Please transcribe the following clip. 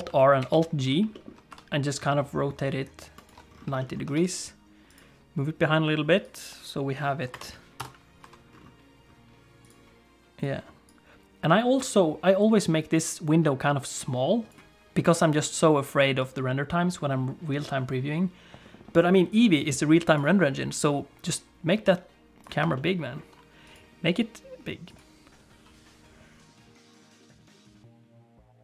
Alt-R and Alt-G and just kind of rotate it 90 degrees. Move it behind a little bit so we have it. Yeah. And I always make this window kind of small because I'm just so afraid of the render times when I'm real-time previewing. But I mean, Eevee is a real-time render engine, so just make that camera big, man. Make it big.